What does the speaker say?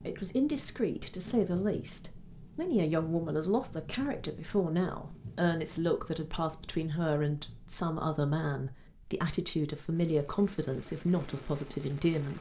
It was indiscreet, to say the least. Many a young woman has lost her character before now. Ernest's look that had passed between her and some other man, the attitude of familiar confidence if not of positive endearment.